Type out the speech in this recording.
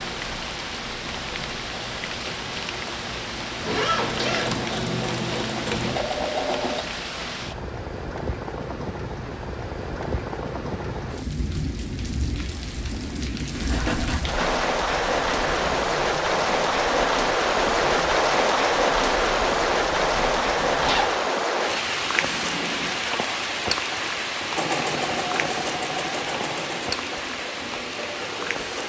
(no speech)